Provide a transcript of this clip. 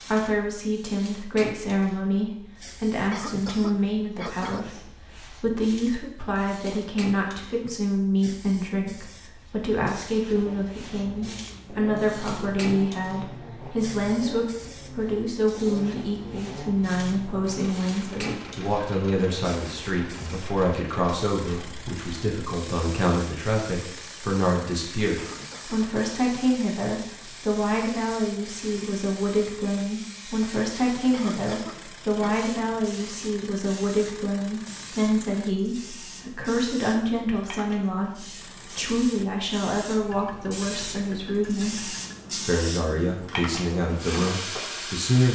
Arthur received him with great ceremony and asked him to remain at the palace. But the youth replied that he came not to consume meat and drink, but to ask a boon of the king. Another property he had. His lance would produce a wound equal to 9 opposing lancers. He walked on the other side of the street before I could cross over, which was difficult on account of the traffic. Bernard disappeared. When first I came hither, the wide valley you see was a wooded glen. Then said he, accursed ungentle son-in-law, truly I shall ever walk the worse for his rudeness. Berengaria, hastening out of the room. The sooner